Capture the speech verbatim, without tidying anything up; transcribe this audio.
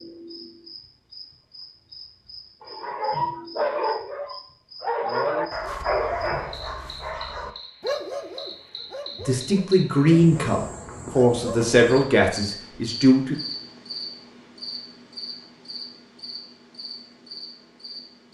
Distinctly green colour forms of the several gases is due to